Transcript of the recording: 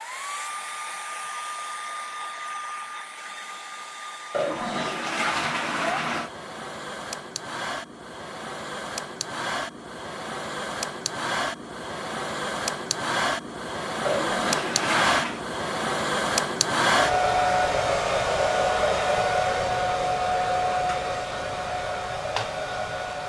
(no speech)